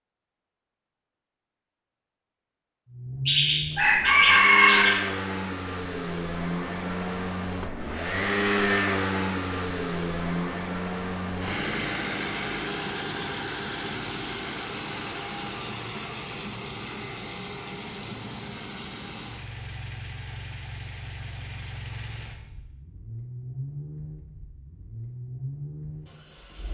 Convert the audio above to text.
(no speech)